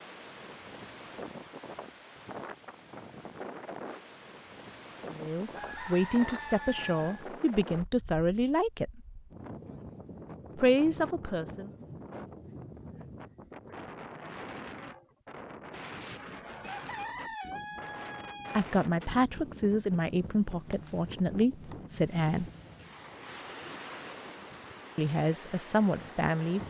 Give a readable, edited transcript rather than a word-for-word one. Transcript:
Waiting to step ashore, you begin to thoroughly like it. Praise of a person "I've got my patchwork scissors in my apron pocket, fortunately," said Anne. He has a somewhat family